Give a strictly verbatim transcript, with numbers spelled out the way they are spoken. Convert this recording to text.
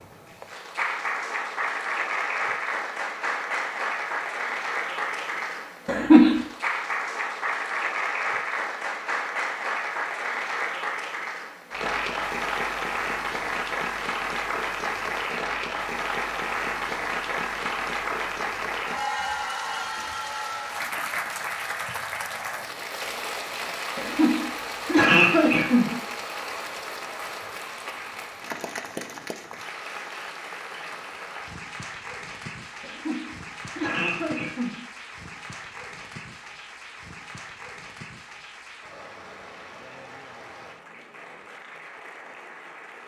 (no speech)